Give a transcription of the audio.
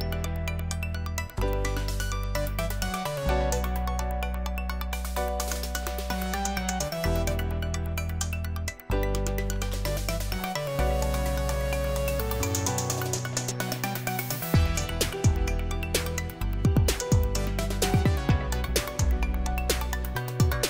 (no speech)